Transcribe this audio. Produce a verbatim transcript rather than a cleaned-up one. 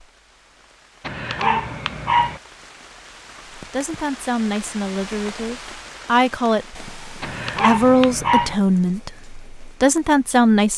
Doesn't that sound nice and alliterative? I call it Everill's Atonement. Doesn't that sound nice